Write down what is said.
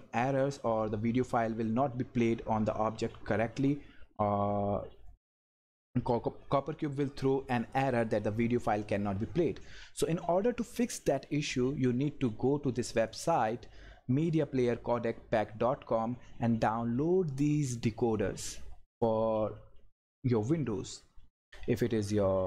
errors or the video file will not be played on the object correctly. CopperCube will throw an error that the video file cannot be played. So in order to fix that issue, you need to go to this website mediaplayercodecpack.com and download these decoders for your Windows. If it is your